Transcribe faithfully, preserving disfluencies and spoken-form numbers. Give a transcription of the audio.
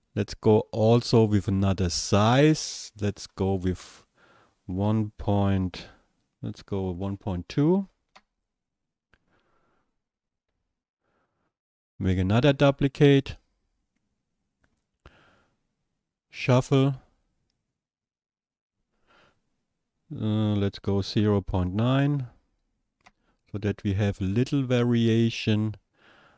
Let's go also with another size. Let's go with one point, let's go one point two. Make another duplicate. Shuffle. Uh, let's go zero point nine so that we have a little variation.